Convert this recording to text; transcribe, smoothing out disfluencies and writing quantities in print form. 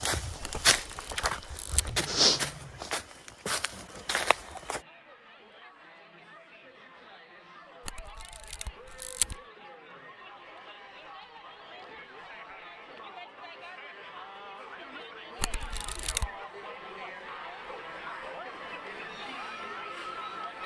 (no speech)